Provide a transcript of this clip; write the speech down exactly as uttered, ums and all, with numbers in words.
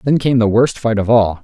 Then came the worst fight of all.